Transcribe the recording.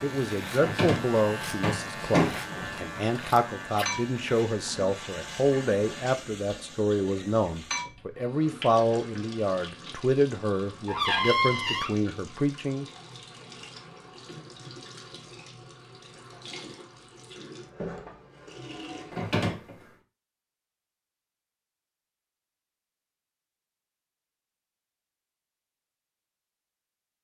It was a dreadful blow to Mrs. Clark, and Aunt Cockletop didn't show herself for a whole day after that story was known, for every fowl in the yard twitted her with the difference between her preaching